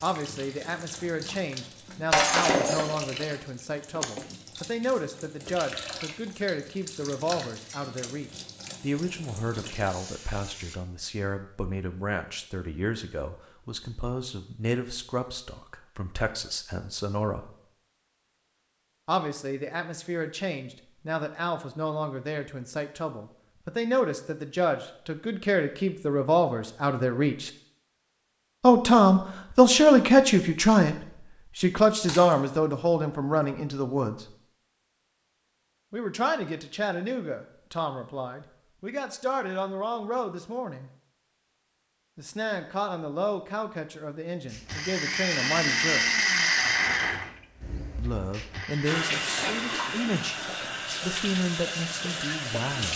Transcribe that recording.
Obviously the atmosphere had changed now that Al was no longer there to incite trouble, but they noticed that the judge took good care to keep the revolvers out of their reach. The original herd of cattle that pastured on the Sierra Bonita ranch 30 years ago was composed of native scrub stock from Texas and Sonora. Obviously the atmosphere had changed now that Alf was no longer there to incite trouble, but they noticed that the judge took good care to keep the revolvers out of their reach. "Oh, Tom, they'll surely catch you if you try it." She clutched his arm as though to hold him from running into the woods. "We were trying to get to Chattanooga," Tom replied. "We got started on the wrong road this morning." The snag caught on the low cowcatcher of the engine and gave the train a mighty jerk. Love, and there's a sort of energy, the feeling that makes them do wow.